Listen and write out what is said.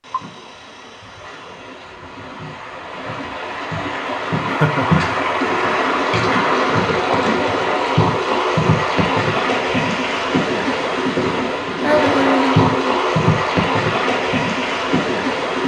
(no speech)